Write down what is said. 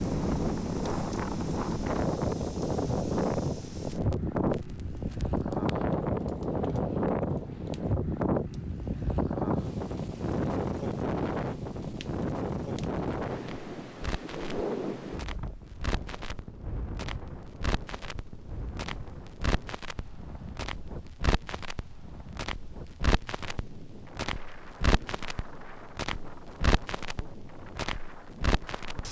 (no speech)